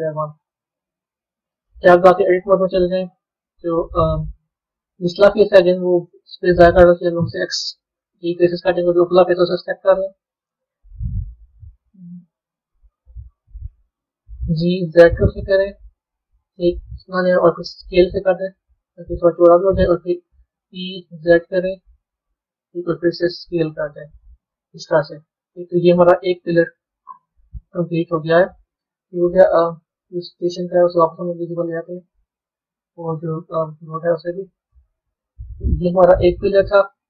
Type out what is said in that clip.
आप जाके edit mode में चले जाएं, जो निचला फेस है अगेन वो स्पेस जाएगा, हम से एक्स की फेसेस काटेंगे, जो ऊपरला फेस है उसे सेलेक्ट कर लें, जी जेड को क्लिक करें, ठीक इसमें और फिर स्केल से कर दें ताकि थोड़ा चौड़ा हो जाए, और फिर ई जेड करें, ठीक और फिर से स्केल कर दें इस तरह से, ठीक। तो ये हमारा एक पिलर कंप्लीट हो गया है। ये हो गया जो स्टेशन का है उसे वापस हम विजिबल यहाँ पे, और जो रोड है उसे भी। ये हमारा एक पिलर था,